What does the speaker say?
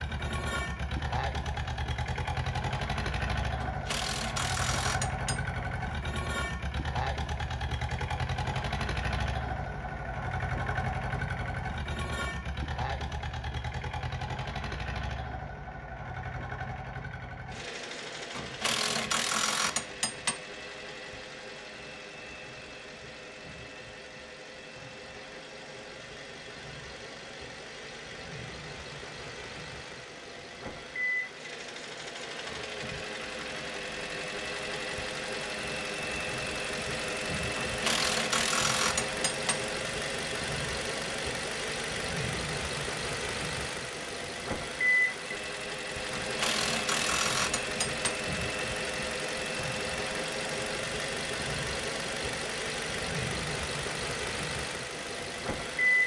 (no speech)